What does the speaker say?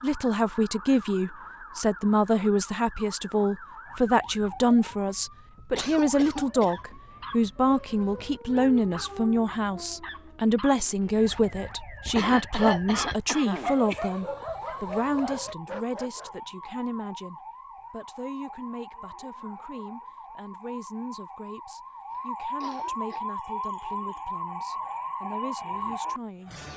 "Little have we to give you," said the mother who was the happiest of all, "for that you have done for us, but here is a little dog, whose barking will keep loneliness from your house, and a blessing goes with it." She had plums, a tree full of them, the roundest and reddest that you can imagine. But though you can make butter from cream and raisins of grapes, you cannot make an apple dumpling with plums, and there is no use trying.